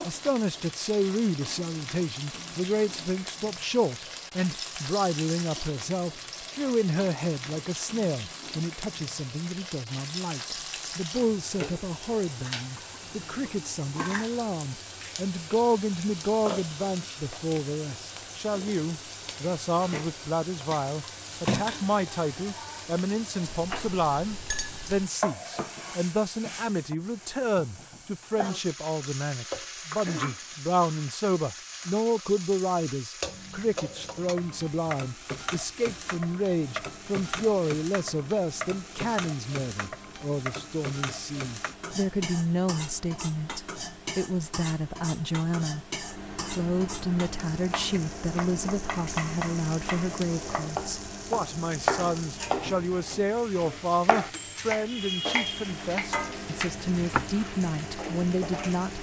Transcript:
Astonished at so rude a salutation, the great Sphinx stopped short, and, bridling up herself, flew in her head like a snail when it touches something that it does not like. The bull set up a horrid baying, the cricket sounded an alarm, and Gog and Magog advanced before the rest. Shall you, thus armed with bladders vile, attack my title, eminence, and pomp sublime? Then cease, and thus in amity return to friendship aldermanic, spongy, brown, and sober. Nor could the riders, crickets throned sublime, escape from rage, from fury less averse than cannons murder o'er the stormy sea. There could be no mistaking it. It was that of Aunt Joanna, clothed in the tattered sheath that Elizabeth Hockin had allowed for her grave clothes. What, my sons, shall you assail your father, friend and chief confessed? Francis to make deep night when they did not